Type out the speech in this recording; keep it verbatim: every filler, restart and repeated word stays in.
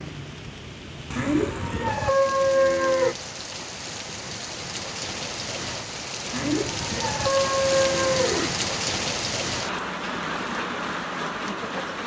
(no speech)